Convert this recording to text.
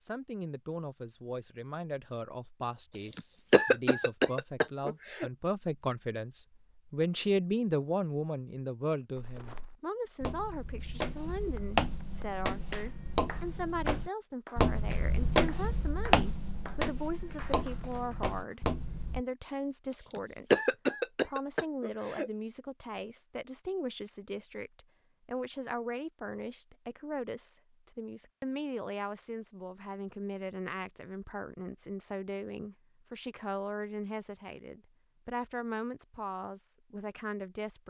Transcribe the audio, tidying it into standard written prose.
Something in the tone of his voice reminded her of past days, the days of perfect love and perfect confidence, when she had been the one woman in the world to him. Mama sends all her pictures to London, said Arthur, and somebody sells them for her there and sends us the money. But the voices of the people are hard, and their tones discordant, promising little of the musical taste that distinguishes the district, and which has already furnished a Carrodus to the music. Immediately I was sensible of having committed an act of impertinence in so doing, for she coloured and hesitated. But after a moment's pause, with a kind of desperate